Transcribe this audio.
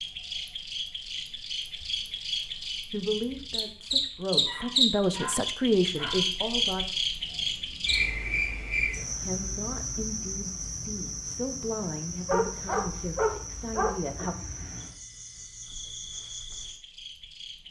To believe that such growth, such embellishment, such creation is all God cannot indeed see. So blind have they become with their fixed idea how